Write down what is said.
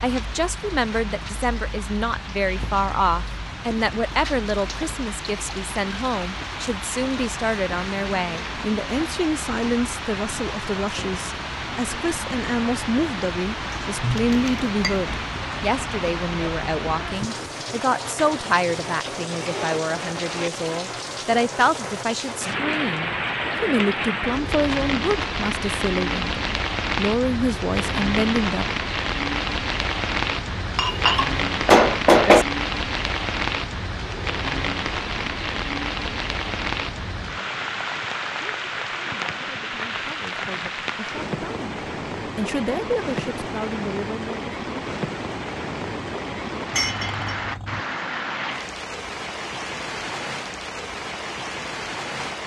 I have just remembered that December is not very far off, and that whatever little Christmas gifts we send home should soon be started on their way. In the ensuing silence, the rustle of the rushes, as Chris and Amos moved away, was plainly to be heard. Yesterday when we were out walking, I got so tired of acting as if I were 100 years old that I felt as if I should scream. You may look too plump for your own good, Master Filligan, lowering his voice and bending down. And should there be other ships crowding the river?